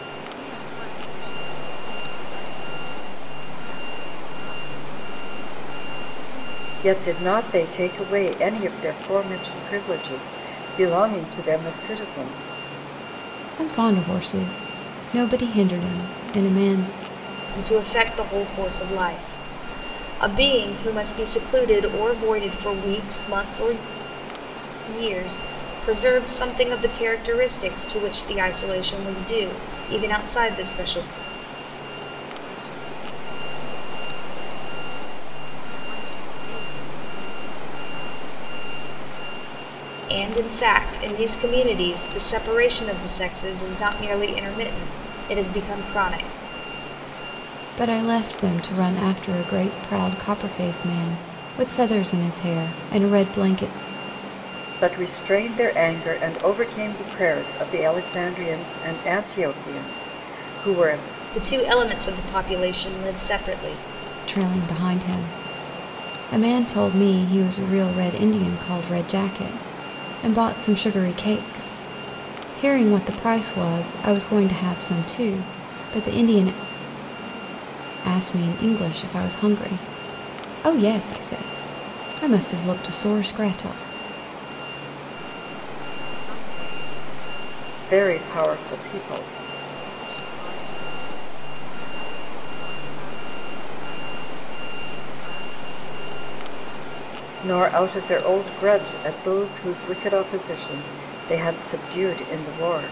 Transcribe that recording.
Yet did not they take away any of their forementioned privileges belonging to them as citizens. I'm fond of horses. Nobody hindered them, and a man. And to affect the whole course of life. A being who must be secluded or avoided for weeks, months, or years preserves something of the characteristics to which the isolation was due, even outside this special. And in fact, in these communities, the separation of the sexes is not merely intermittent, it has become chronic. But I left them to run after a great, proud, copper-faced man, with feathers in his hair, and a red blanket. But restrained their anger and overcame the prayers of the Alexandrians and Antiochians, who were... The two elements of the population lived separately. Trailing behind him. A man told me he was a real Red Indian called Red Jacket, and bought some sugary cakes. Hearing what the price was, I was going to have some too, but the Indian asked me in English if I was hungry. "Oh yes," I said. I must have looked a sore scrattel. Very powerful people. Nor out of their old grudge at those whose wicked opposition they had subdued in the war.